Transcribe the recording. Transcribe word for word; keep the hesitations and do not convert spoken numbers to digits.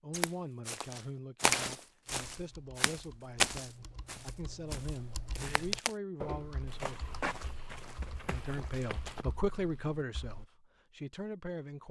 Only one, muttered Calhoun, looking back, and his pistol ball whistled by his head. I can settle him. He would reach for a revolver in his holster and turned pale, but quickly recovered herself. She turned a pair of inquiring